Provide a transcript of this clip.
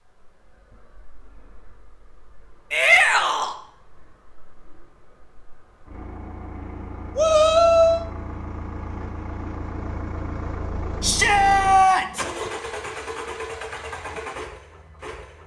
Shit!